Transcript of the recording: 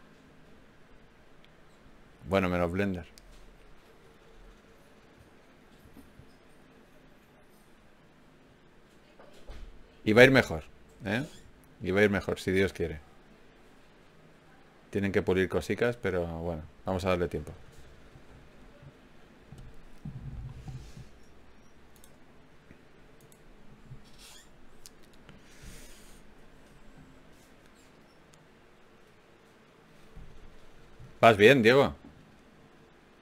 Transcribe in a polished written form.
Bueno, menos Blender. Y va a ir mejor, ¿eh? Y va a ir mejor, si Dios quiere. Tienen que pulir cositas, pero bueno, vamos a darle tiempo. Vas bien, Diego.